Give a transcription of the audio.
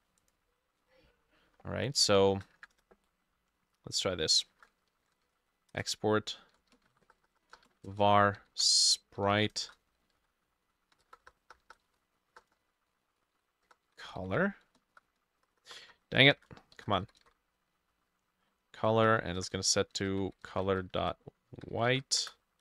All right, so let's try this. Export var sprite color. Dang it. Come on. Color, and it's going to set to color.white.